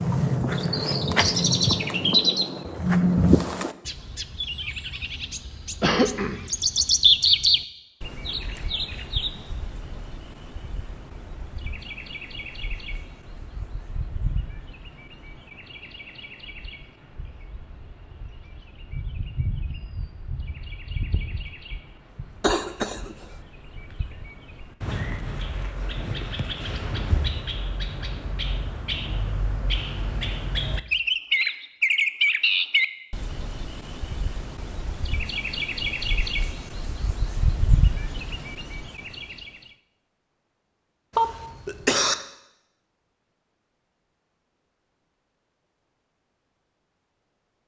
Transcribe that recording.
(no speech)